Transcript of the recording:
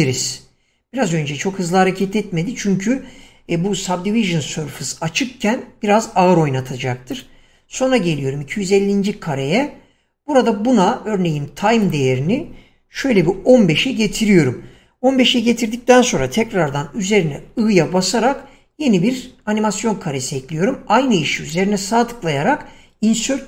Biraz önce çok hızlı hareket etmedi çünkü bu Subdivision Surface açıkken biraz ağır oynatacaktır. Sonra geliyorum 250. kareye. Burada buna örneğin time değerini şöyle bir 15'e getiriyorum. 15'e getirdikten sonra tekrardan üzerine I'ya basarak yeni bir animasyon karesi ekliyorum. Aynı işi üzerine sağ tıklayarak Insert